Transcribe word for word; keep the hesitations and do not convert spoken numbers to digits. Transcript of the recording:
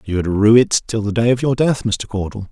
You would rue it till the day of your death, Mister Caudle.